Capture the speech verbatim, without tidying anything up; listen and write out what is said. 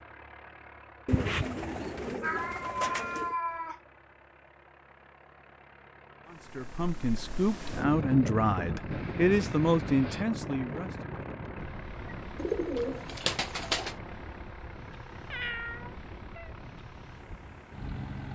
Monster pumpkin scooped out and dried. It is the most intensely rustic.